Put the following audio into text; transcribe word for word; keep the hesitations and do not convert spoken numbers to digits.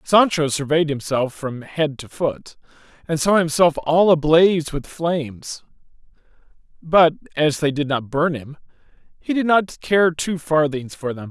Sancho surveyed himself from head to foot, and saw himself all ablaze with flames. But, as they did not burn him, he did not care two farthings for them.